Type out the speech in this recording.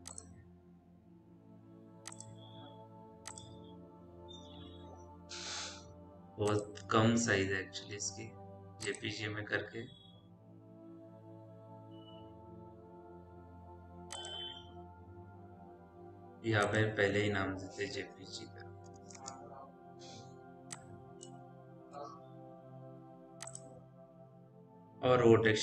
बहुत कम साइज है एक्चुअली इसकी जेपीजी में करके। यहाँ पे पहले ही नाम देते जेपीजी का। और वो टेक्स्ट